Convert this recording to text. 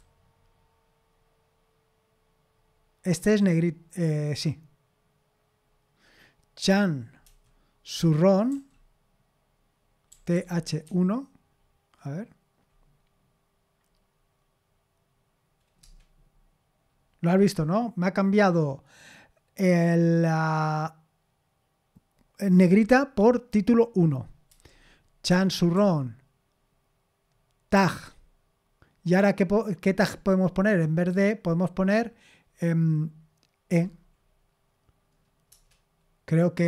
Este es negrito, sí. Chan Zurrón, TH1, a ver. Lo has visto, ¿no? Me ha cambiado la negrita por título 1. Chan Zurrón, tag. Y ahora, ¿qué tag podemos poner? En vez de, podemos poner creo que